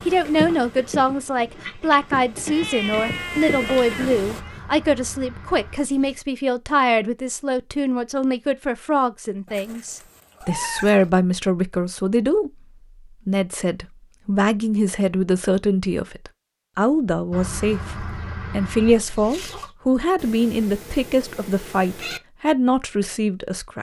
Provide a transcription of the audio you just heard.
You don't know no good songs like Black-Eyed Susan or Little Boy Blue. I go to sleep quick 'cause he makes me feel tired with his slow tune what's only good for frogs and things. They swear by Mr. Wicker, so they do, Ned said, wagging his head with the certainty of it. Aouda was safe, and Phileas Fogg, who had been in the thickest of the fight, had not received a scratch.